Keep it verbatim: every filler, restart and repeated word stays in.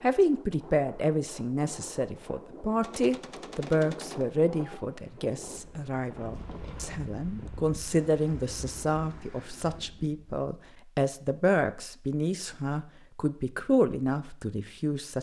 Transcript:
Having prepared everything necessary for the party, the Burkes were ready for their guests' arrival. Helen, considering the society of such people as the Burkes beneath her, could be cruel enough to refuse such